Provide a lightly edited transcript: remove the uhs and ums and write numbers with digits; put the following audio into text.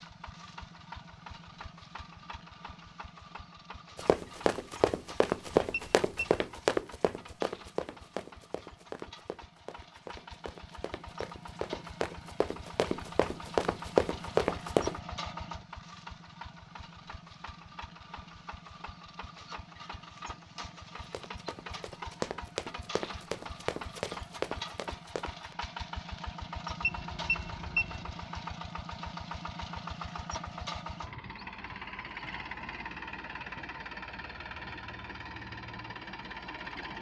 (no speech)